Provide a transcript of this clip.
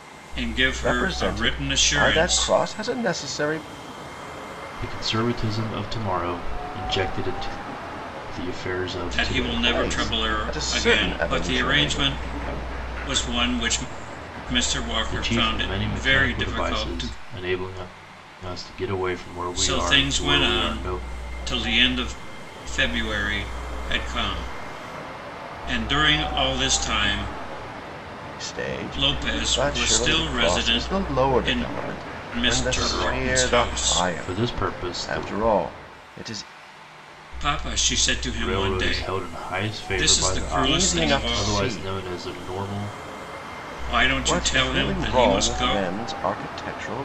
and give her a written assurance that cross has a necessary... The conservatism of tomorrow injected into the affairs of that today. He will never trouble her again, but the arrangement was one which Mr. Walker found it very difficult to enabling us to get away from where we are. So things went on till the end of February had come. And during all this time, Lopez was still resident in Mr. Rorton's house. For this purpose, after all, it is... Papa, she said to him one day, held in highest favor this is the cruelest thing of all. Otherwise known as a normal. Why don't you tell him that he must go?